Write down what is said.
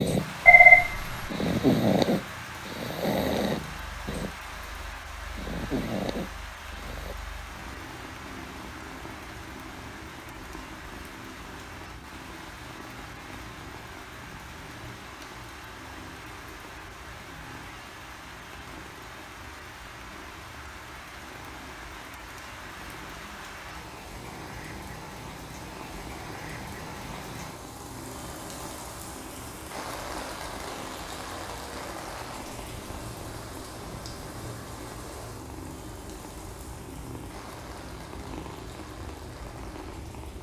(no speech)